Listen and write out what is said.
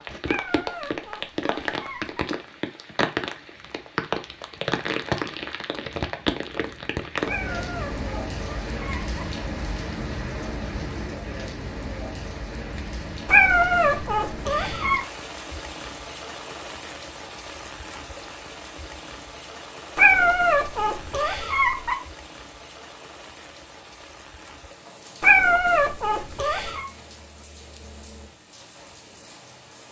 (no speech)